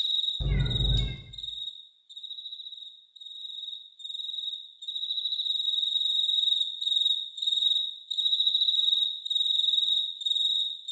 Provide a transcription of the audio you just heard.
(no speech)